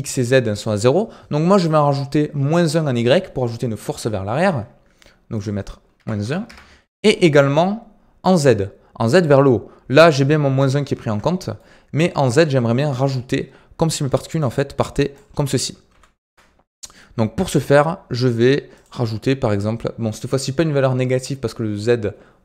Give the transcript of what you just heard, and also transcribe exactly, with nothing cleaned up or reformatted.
x et z sont à zéro. Donc moi, je vais en rajouter moins un en y pour ajouter une force vers l'arrière. Donc je vais mettre moins un. Et également en z, en z vers le haut. Là, j'ai bien mon moins un qui est pris en compte. Mais en z, j'aimerais bien rajouter comme si mes particules en fait partaient comme ceci. Donc pour ce faire, je vais rajouter par exemple, bon cette fois-ci pas une valeur négative parce que le z